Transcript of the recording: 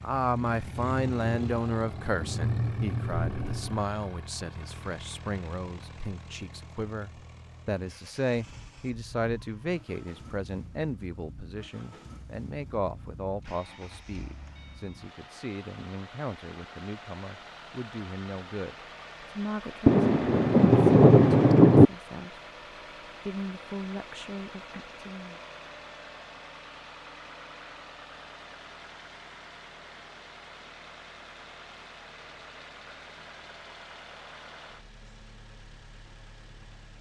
"Ah, my fine landowner of Kherson," he cried with a smile which set his fresh spring rose pink cheeks aquiver. That is to say, he decided to vacate his present enviable position and make off with all possible speed, since he could see that an encounter with the newcomer would do him no good. So Margaret Rosen to herself, giving the full luxury of acting.